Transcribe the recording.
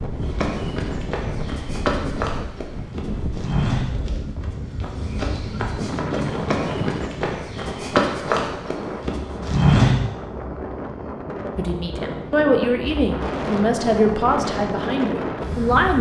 Could you meet him? Enjoy what you were eating. You must have your paws tied behind you and lie on